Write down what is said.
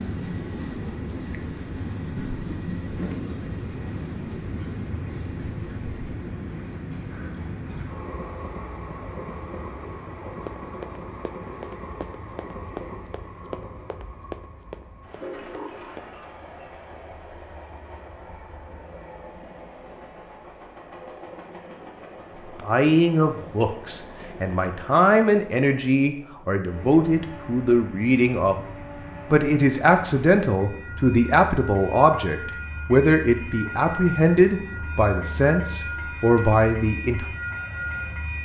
Buying of books, and my time and energy are devoted to the reading of. But it is accidental to the appetible object, whether it be apprehended by the sense or by the intellect.